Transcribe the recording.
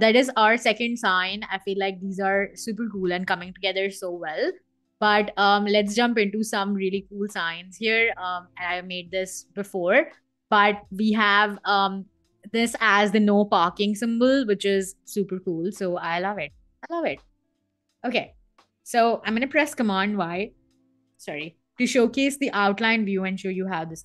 that is our second sign. I feel like these are super cool and coming together so well. But let's jump into some really cool signs here. I made this before, but we have this as the no parking symbol, which is super cool. So I love it. I love it. Okay, so I'm going to press Command Y, to showcase the outline view and show you how this